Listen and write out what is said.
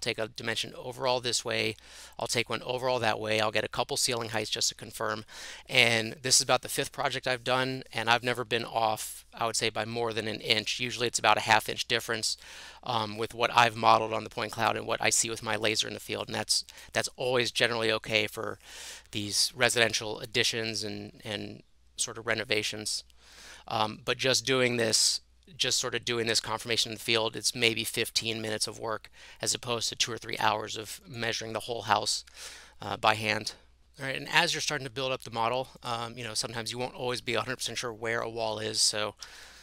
take a dimension overall this way, I'll take one overall that way, I'll get a couple ceiling heights just to confirm. And this is about the 5th project I've done, and I've never been off, I would say, by more than an inch. Usually it's about a 1/2 inch difference with what I've modeled on the point cloud and what I see with my laser in the field, and that's always generally okay for these residential additions and sort of renovations. But just doing this, sort of doing this confirmation in the field, it's maybe 15 minutes of work as opposed to 2 or 3 hours of measuring the whole house by hand. All right, and as you're starting to build up the model, you know, sometimes you won't always be 100% sure where a wall is, so